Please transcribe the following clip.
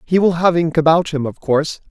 He will have ink about him, of course,